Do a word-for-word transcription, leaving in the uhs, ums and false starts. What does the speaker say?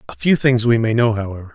A few things we may know, however.